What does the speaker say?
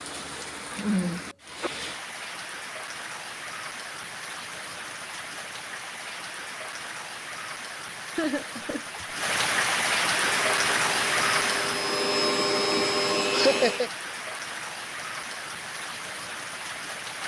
(no speech)